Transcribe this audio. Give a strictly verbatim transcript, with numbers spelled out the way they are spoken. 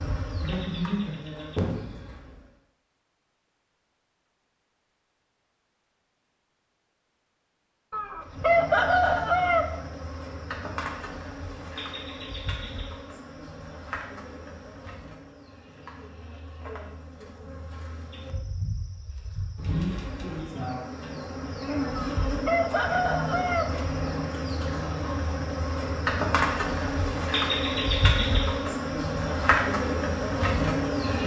(no speech)